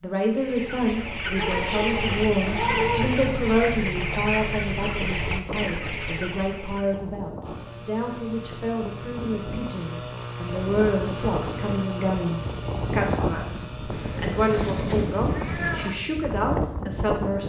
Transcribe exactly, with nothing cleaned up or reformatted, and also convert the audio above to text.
The rise of the sun, with the promise of war, lingered provokingly far up on the battlements and turrets of the great piles about, down from which fell the crooning of pigeons and the whir of the flocks coming and going. Cat's eyes. And when it was all gone, she shook it out and said to herself,